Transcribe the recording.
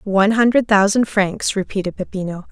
100,000 francs, repeated Peppino.